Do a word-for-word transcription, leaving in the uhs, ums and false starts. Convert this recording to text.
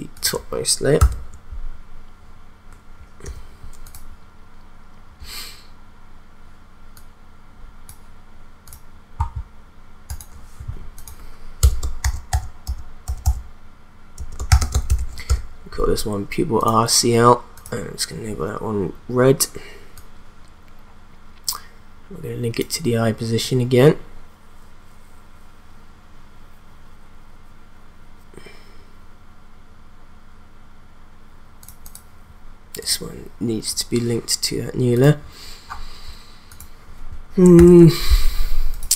to isolate. Call this one pupil R C L, and I'm just going to label that one red. We're going to link it to the eye position again. This one needs to be linked to that Neula. Hmm.